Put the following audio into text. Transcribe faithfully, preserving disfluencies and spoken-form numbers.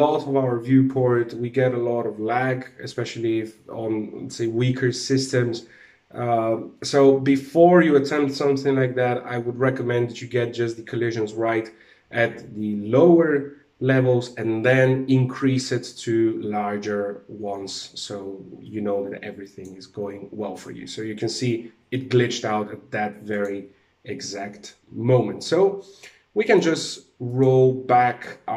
A lot of our viewport, we get a lot of lag, especially if on, say, weaker systems. Uh, so before you attempt something like that, I would recommend that you get just the collisions right at the lower levels and then increase it to larger ones, so you know that everything is going well for you. So you can see it glitched out at that very exact moment. So we can just roll back